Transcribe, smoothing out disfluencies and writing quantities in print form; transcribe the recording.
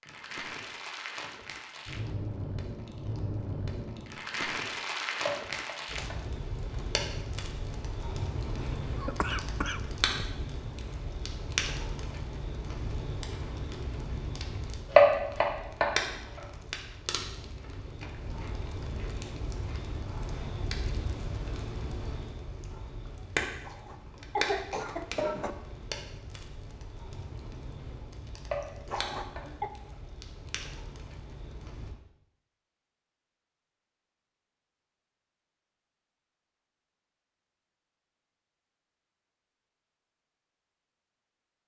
(no speech)